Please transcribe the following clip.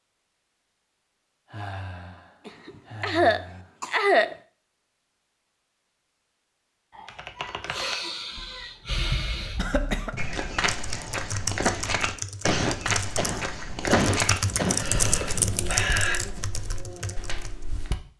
(no speech)